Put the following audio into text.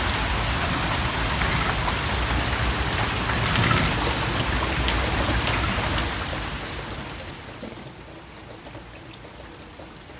(no speech)